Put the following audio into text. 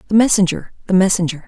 The messenger, the messenger.